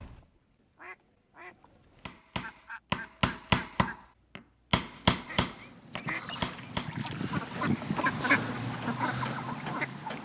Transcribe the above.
(no speech)